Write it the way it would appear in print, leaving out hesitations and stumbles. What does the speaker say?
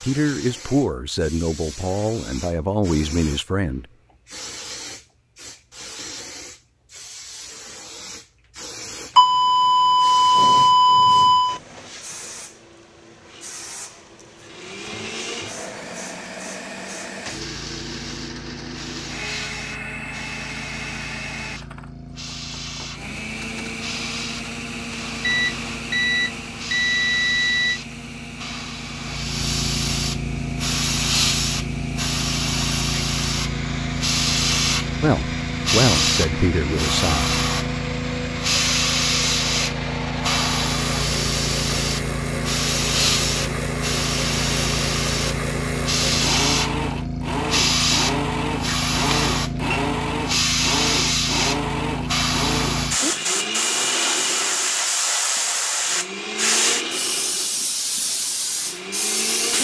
"Peter is poor," said noble Paul, "and I have always been his friend." Well, said Peter with a sigh.